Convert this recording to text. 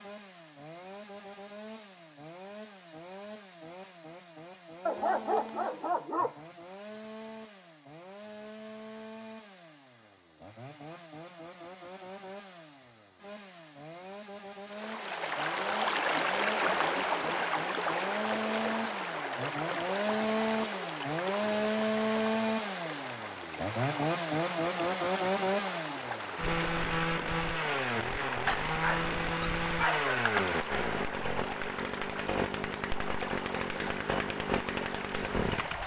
(no speech)